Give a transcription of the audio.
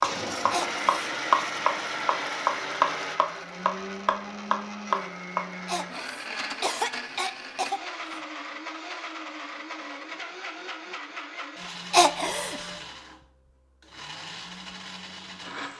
(no speech)